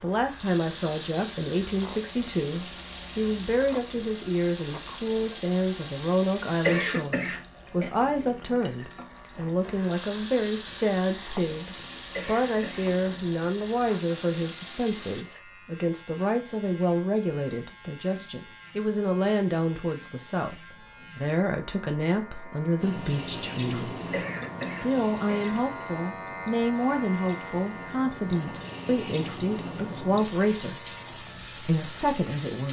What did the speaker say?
The last time I saw Jeff in 1862, he was buried up to his ears in the cool sands of the Roanoke Island shore, with eyes upturned, and looking like a very sad pig, but I fear none the wiser for his defenses against the rights of a well-regulated digestion. It was in a land down towards the south. There I took a nap under the beech trees. Still, I am hopeful, nay, more than hopeful, confident. The instinct, the swamp racer. In a second, as it were,